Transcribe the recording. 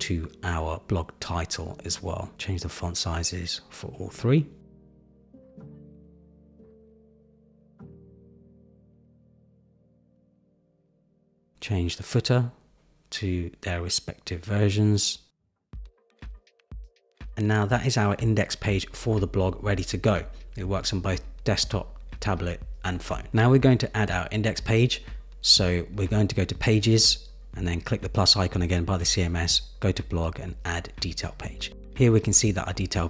to our blog title as well. Change the font sizes for all three. Change the footer to their respective versions. And now that is our index page for the blog ready to go. It works on both desktop, tablet, and phone. Now we're going to add our index page. So we're going to go to Pages and then click the plus icon again by the CMS, go to Blog and add Detail Page. Here we can see that our detail